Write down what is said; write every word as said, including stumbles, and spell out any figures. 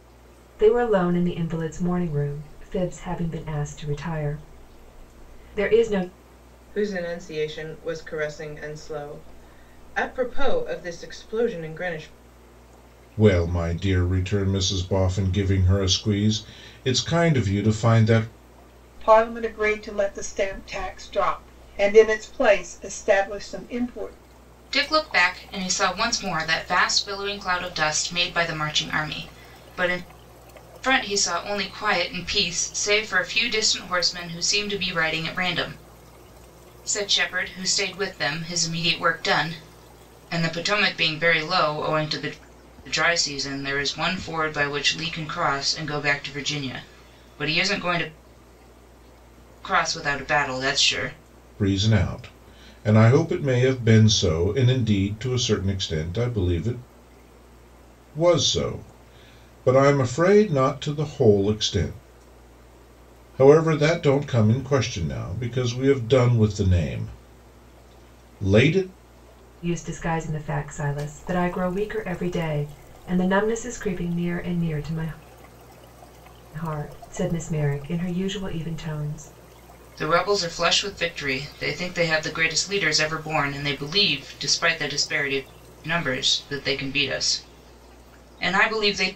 They were alone in the invalid's morning room, Phibbs having been asked to retire. There is no... whose enunciation was caressing and slow. Apropos of this explosion in Greenwich... Well, my dear, returned Missus Boffin, giving her a squeeze, it's kind of you to find that... Parliament agreed to let the stamp tax drop, and in its place establish some import... Dick looked back, and he saw once more that vast billowing cloud of dust made by the marching army. But in front he saw only quiet and peace, save for a few distant horsemen who seemed to be riding at random. Said Shepherd, who stayed with them, his immediate work done, and the Potomac being very low owing to the dry season, there is one ford by which Lee can cross and go back to Virginia. But he isn't going to cross without a battle, that's sure. Reason out. And I hope it may have been so, and indeed, to a certain extent, I believe it was so. But I'm afraid not to the whole extent. However, that don't come in question now, because we have done with the name. Laid it? Use disguising the fact, Silas, that I grow weaker every day, and the numbness is creeping near and near to my heart, said Miss Merrick, in her usual even tones. The rebels are flushed with victory. They think they have the greatest leaders ever born, and they believe, despite the disparity of numbers, that they can beat us. And I believe they